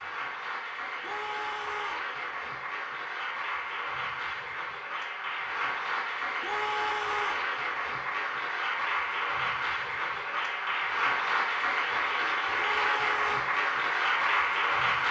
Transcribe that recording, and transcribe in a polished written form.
(no speech)